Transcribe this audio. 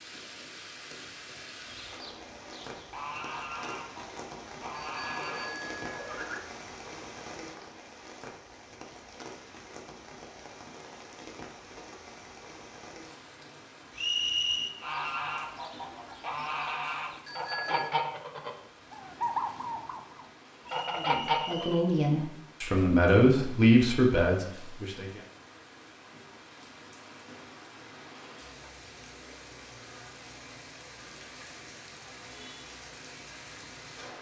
Like an Indian. From the meadows, leaves for beds, which they get.